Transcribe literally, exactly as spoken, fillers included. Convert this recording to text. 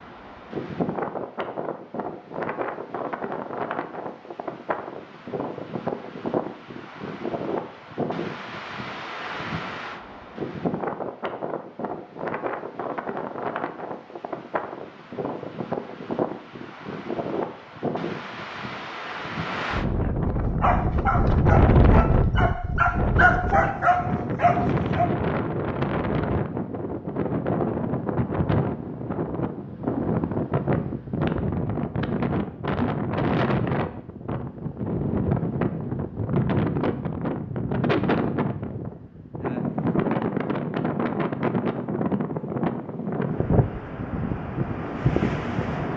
(no speech)